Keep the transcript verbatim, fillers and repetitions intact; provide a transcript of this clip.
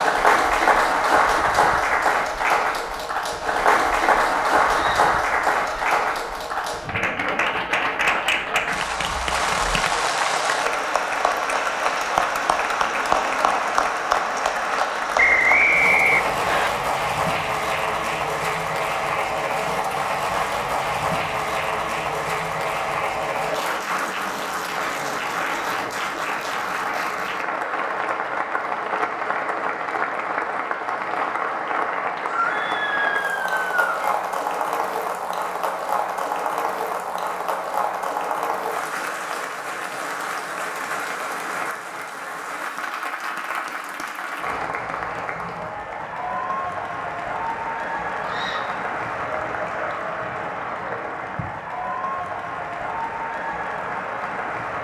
(no speech)